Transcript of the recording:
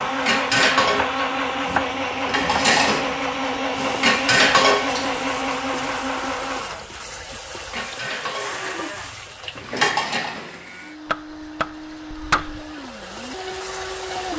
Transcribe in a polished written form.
(no speech)